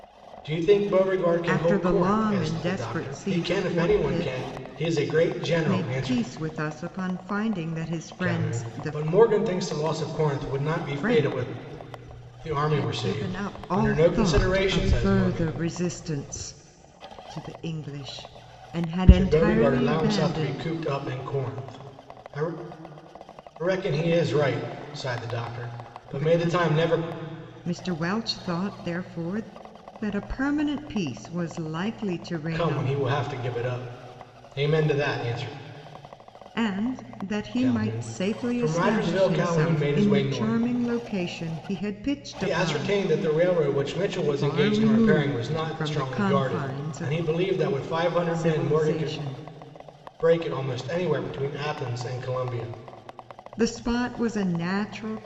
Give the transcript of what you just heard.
Do you think Beauregard can hold court? After the long and desperate siege, he can if anyone can. He is a great general. Made peace with us upon finding that his friends. But Morgan thinks the loss of Corinth would not be fatal with the army we're seeing. Under no consideration, further resistance to the English, and had entirely allow himself to be cooped up in Corinth. I reckon he is right, sighed the doctor. But may the time never. Mr. Welch thought, therefore, that a permanent peace was likely to reign. Come when he will have to give it up. Amen to that, answered. And that he might safely establish himself in the charming location he had pitched upon. He ascertained that the railroad which Mitchell was engaged in repairing was not strongly guarded, and he believed that with 500 men Morgan could break it almost anywhere between Athens and Columbia. The spot was a natural